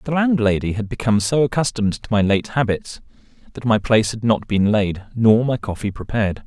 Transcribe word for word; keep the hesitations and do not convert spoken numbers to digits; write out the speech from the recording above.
The landlady had become so accustomed to my late habits that my place had not been laid, nor my coffee prepared.